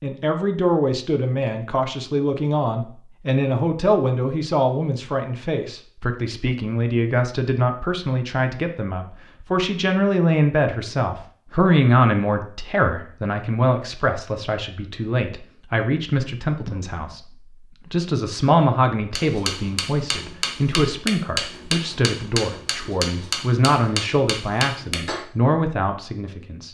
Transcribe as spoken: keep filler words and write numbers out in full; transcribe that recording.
In every doorway stood a man cautiously looking on, and in a hotel window he saw a woman's frightened face. Strictly speaking, Lady Augusta did not personally try to get them up, for she generally lay in bed herself. Hurrying on in more terror than I can well express lest I should be too late, I reached Mister Templeton's house, just as a small mahogany table was being hoisted into a spring cart which stood at the door. Schwarden was not on his shoulders by accident, nor without significance.